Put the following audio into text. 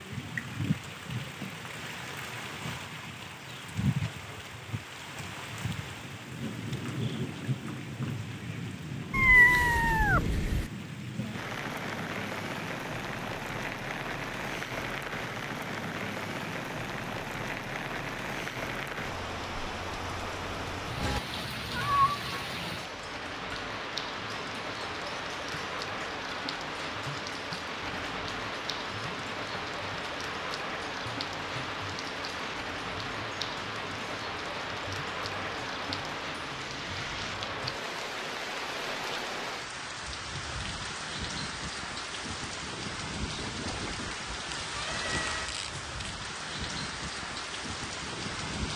(no speech)